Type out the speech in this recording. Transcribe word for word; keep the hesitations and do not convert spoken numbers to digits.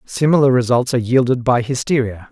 Similar results are yielded by hysteria.